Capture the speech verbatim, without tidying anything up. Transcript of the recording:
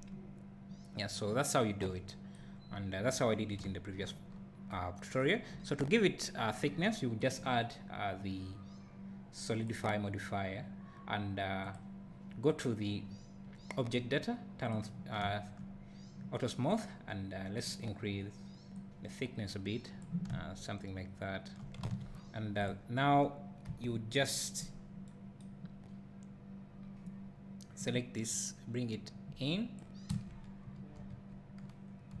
Yeah, so that's how you do it, and uh, that's how I did it in the previous uh, tutorial. So to give it uh, thickness, you would just add uh, the solidify modifier and uh, go to the object data, turn on uh, auto smooth, and uh, let's increase the thickness a bit, uh, something like that. And uh, now you just select this, bring it in,